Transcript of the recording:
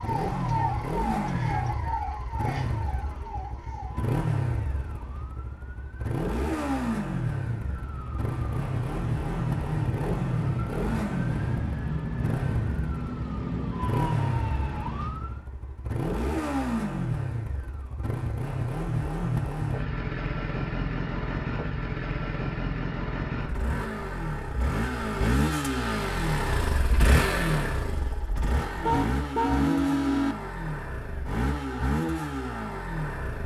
(no speech)